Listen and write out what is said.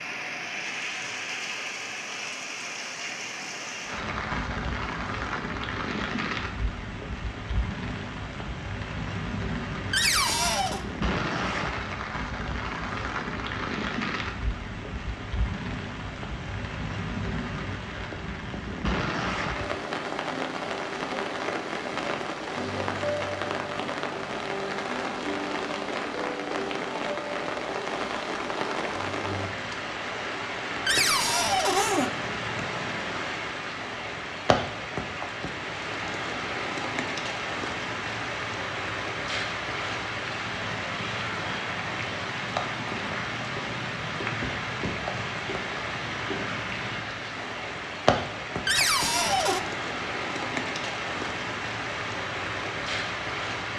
(no speech)